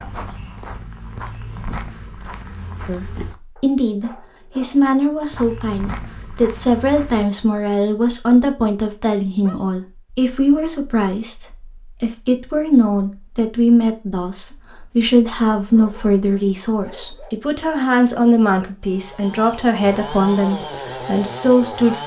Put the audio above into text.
Indeed, his manner was so kind that several times Morel was on the point of telling him all. If we were surprised, if it were known that we met thus, we should have no further resource. She put her hands on the mantelpiece and dropped her head upon them, and so stood